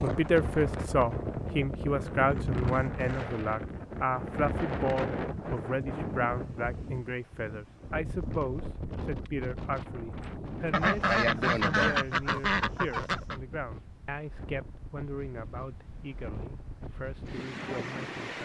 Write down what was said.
When Peter first saw him, he was crouched on one end of the log, a fluffy ball of reddish-brown, black and grey feathers. "I suppose," said Peter artfully, "her nest is near here, on the ground." Eyes kept wandering about eagerly, first to this